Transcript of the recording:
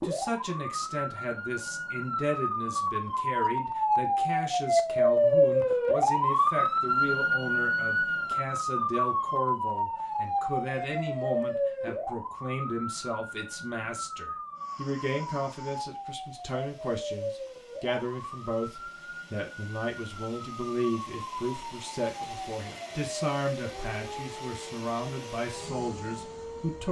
To such an extent had this indebtedness been carried that Cassius Calhoun was in effect the real owner of Casa del Corvo and could at any moment have proclaimed himself its master. He regained confidence at Crispin's tone and questions, gathering from both that the knight was willing to believe if proof were set before him. Disarmed Apaches were surrounded by soldiers who took